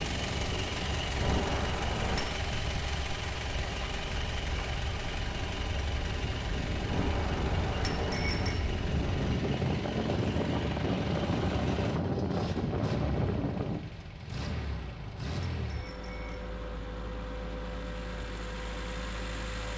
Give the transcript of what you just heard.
(no speech)